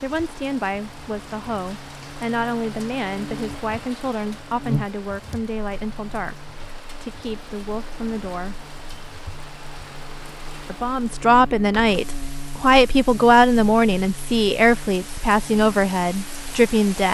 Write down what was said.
Their one standby was the hoe, and not only the man, but his wife and children often had to work from daylight until dark to keep the wolf from the door. The bombs drop in the night. Quiet people go out in the morning and see air fleets passing overhead, dripping death.